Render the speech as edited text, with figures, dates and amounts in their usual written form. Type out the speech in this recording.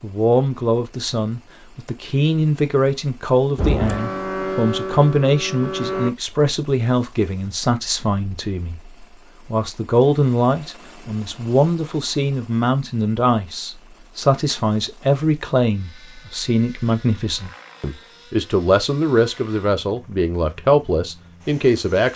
The warm glow of the sun, with the keen invigorating cold of the air, forms a combination which is inexpressibly health-giving and satisfying to me, whilst the golden light on this wonderful scene of mountain and ice satisfies every claim of scenic magnificence. Is to lessen the risk of the vessel being left helpless in case of accident